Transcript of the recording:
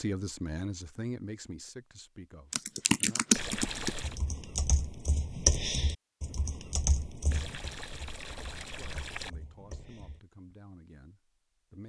of this man is a thing it makes me sick to speak of. They tossed him up to come down again.